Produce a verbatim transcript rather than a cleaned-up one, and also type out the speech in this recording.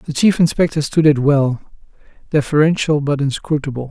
The Chief Inspector stood it well, deferential but inscrutable.